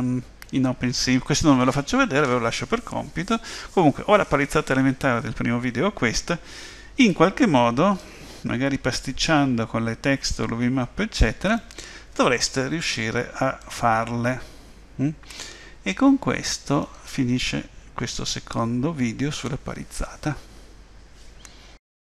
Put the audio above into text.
in OpenSim. Questo non ve lo faccio vedere, ve lo lascio per compito. Comunque, o la palizzata elementare del primo video o questa, in qualche modo, magari pasticciando con le texture, l'UV-map eccetera, dovreste riuscire a farle. E con questo finisce questo secondo video sulla palizzata.